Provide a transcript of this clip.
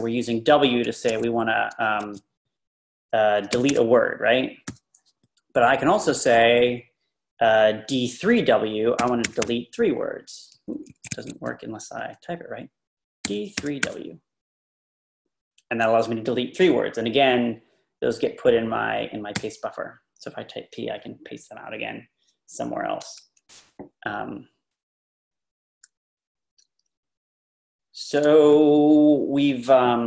we're using W to say we want to delete a word, right? But I can also say D3W, I want to delete 3 words. Ooh, doesn't work unless I type it right. D3W. And that allows me to delete 3 words. And again, those get put in my paste buffer. So if I type P, I can paste them out again somewhere else. So we've